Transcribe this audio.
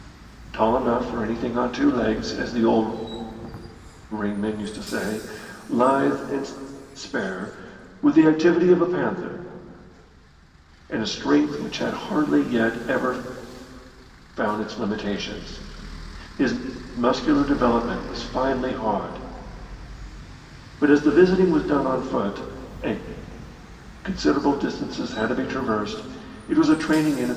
Tall enough for anything on two legs, as the old ringmen used to say, lithe and spare, with the activity of a panther, and a strength which had hardly yet ever found its limitations. His muscular development was finely hard. But as the visiting was done on foot, and considerable distances had to be traversed, it was a training in